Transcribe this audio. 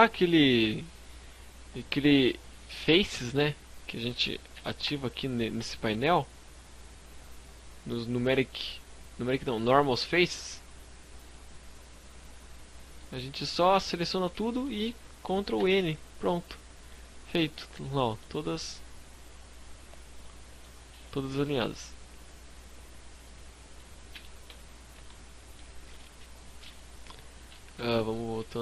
aquele Faces, né, que a gente ativa aqui nesse painel, nos Normal Faces, a gente só seleciona tudo e Ctrl N, pronto, feito, ó, todas alinhadas. Vamos voltando.